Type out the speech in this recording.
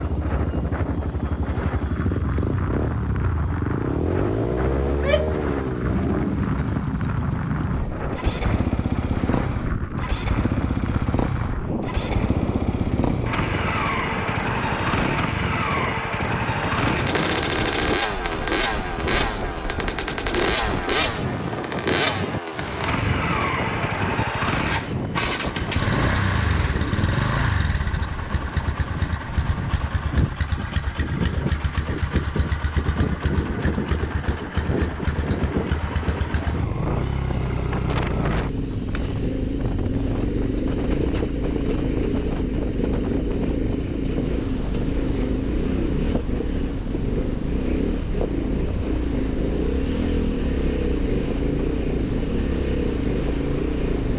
(no speech)